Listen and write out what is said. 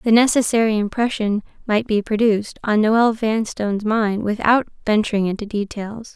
the necessary impression might be produced on Noel Vanstone's mind without venturing into details.